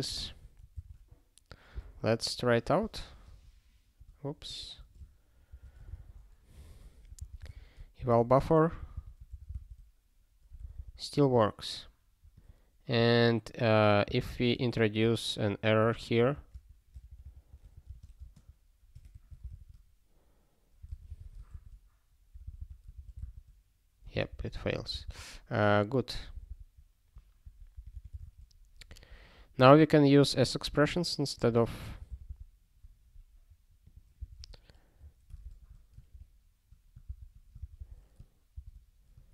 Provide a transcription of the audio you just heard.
this. Let's try it out. Oops. Eval buffer still works. And if we introduce an error here, yep, it fails. Good. Now we can use S expressions instead of